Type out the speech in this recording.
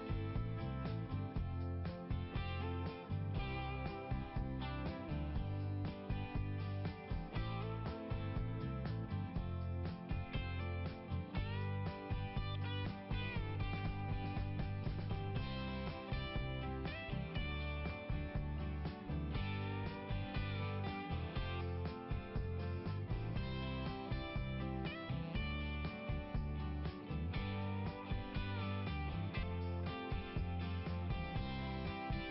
(no speech)